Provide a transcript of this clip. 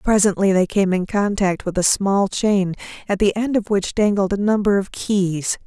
Presently they came in contact with a small chain, at the end of which dangled a number of keys.